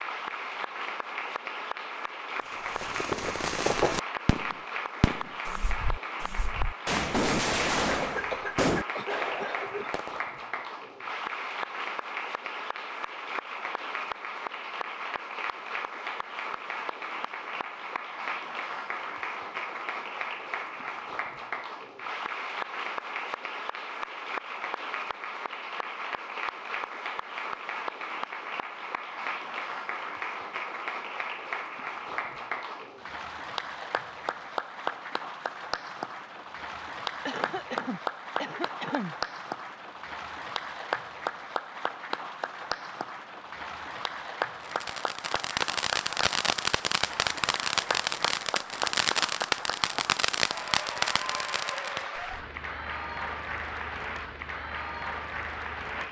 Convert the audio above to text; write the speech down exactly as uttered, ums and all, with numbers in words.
(no speech)